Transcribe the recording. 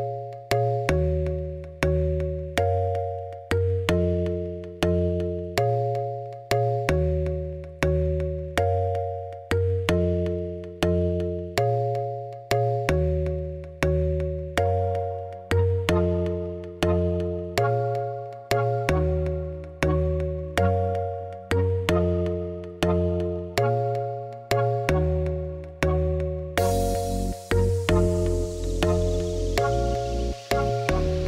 (no speech)